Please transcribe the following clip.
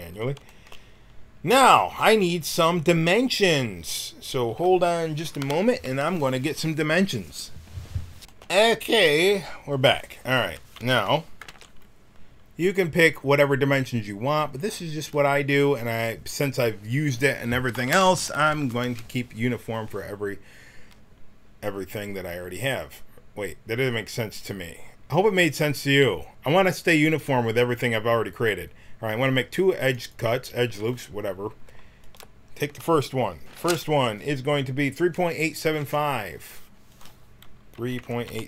manually. Now, I need some dimensions. So hold on just a moment and I'm going to get some dimensions. Okay, we're back. All right, now you can pick whatever dimensions you want, but this is just what I do. And since I've used it and everything else, I'm going to keep uniform for everything that I already have. Wait, that doesn't make sense to me. I hope it made sense to you. I want to stay uniform with everything I've already created. All right, I want to make 2 edge cuts, edge loops, whatever. Take the first one. First one is going to be 3.875. 3.875.